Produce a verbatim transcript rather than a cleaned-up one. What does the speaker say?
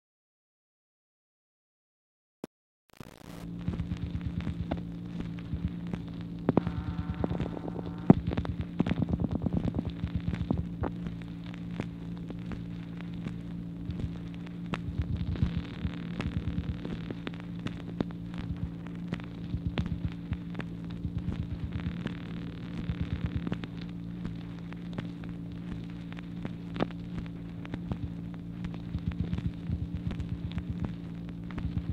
(no speech)